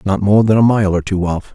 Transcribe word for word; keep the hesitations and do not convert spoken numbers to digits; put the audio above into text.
not more than a mile or two off.